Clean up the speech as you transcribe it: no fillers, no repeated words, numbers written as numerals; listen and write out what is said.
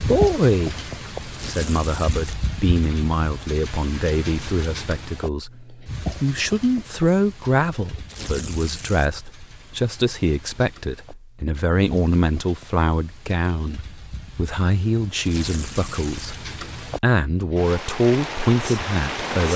"Boy," said Mother Hubbard, beaming mildly upon Davy through her spectacles, "you shouldn't throw gravel." Hubbard was dressed, just as he expected, in a very ornamental flowered gown, with high-heeled shoes and buckles, and wore a tall pointed hat over